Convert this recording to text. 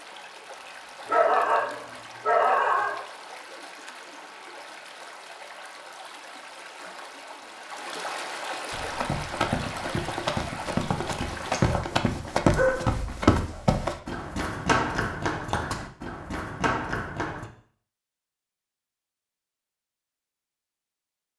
(no speech)